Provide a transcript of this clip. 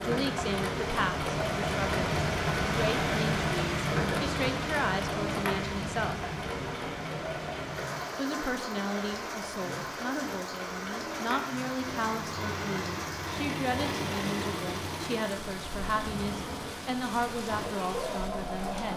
The leaks in the path of the shrubbery, great green trees. She straightened her eyes towards the mansion itself. It was a personality, a soul, not a bullseye woman, not merely calloused or clean. She dreaded to be miserable. She had a thirst for happiness, and the heart was after all stronger than the head.